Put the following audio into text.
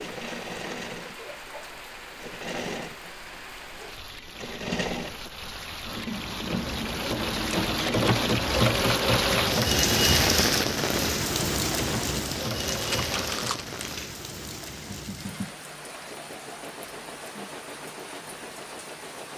(no speech)